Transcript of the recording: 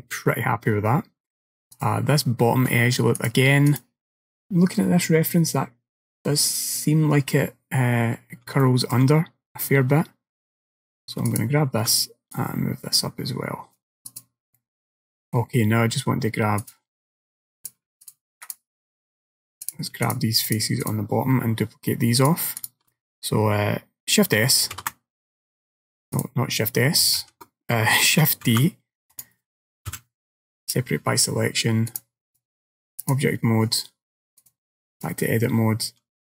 Pretty happy with that. This bottom edge loop, again, looking at this reference, that does seem like it curls under a fair bit. So I'm going to grab this and move this up as well. Okay, now I just want to grab, let's grab these faces on the bottom and duplicate these off. So Shift S, no, not Shift S, Shift D, separate by selection, object mode, back to edit mode,